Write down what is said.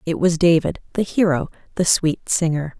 It was David, the hero, the sweet singer.